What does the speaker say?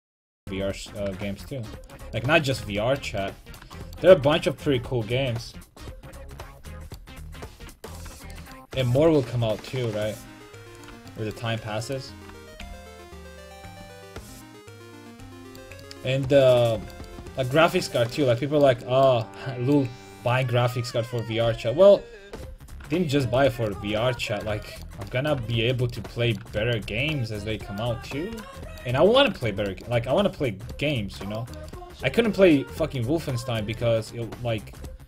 VR games too. Like, not just VR chat. There are a bunch of pretty cool games. And more will come out too, right? As the time passes. And a graphics card too. Like, people are like, oh, Lul, buying graphics card for VR chat. Well, I didn't just buy it for VR chat. Like, I'm gonna be able to play better games as they come out too. And I want to play better. Like, I want to play games, you know. I couldn't play fucking Wolfenstein because it, like,